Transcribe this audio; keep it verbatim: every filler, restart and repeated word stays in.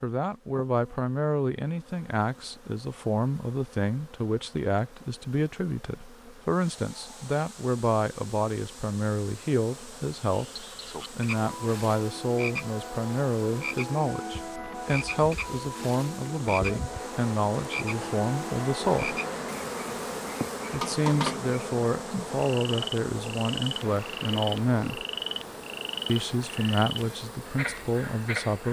For that whereby primarily anything acts is the form of the thing to which the act is to be attributed. For instance, that whereby a body is primarily healed is health, and that whereby the soul knows primarily is knowledge. Hence health is the form of the body, and knowledge is the form of the soul. It seems, therefore, to follow that there is one intellect in all men, species from that which is the principle of this operation.